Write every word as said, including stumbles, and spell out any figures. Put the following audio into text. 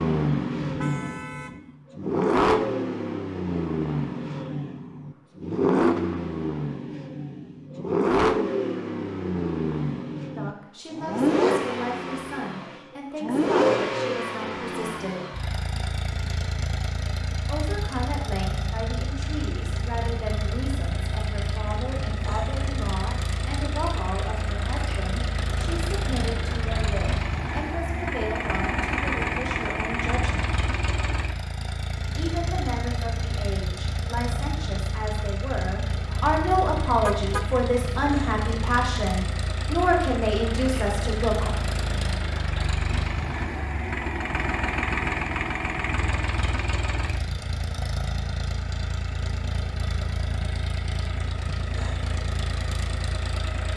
She loves to ask her life for son, and thanks God that she was not persistent. Overcome at length by the entreaties rather than the reasons of her father and father-in-law, and above all of her husband, she submitted to their will, and was prevailed on to relinquish her own judgment. Even the members of the age, licentious as they were, are no apology for this unhappy passion, nor can they induce us to look on.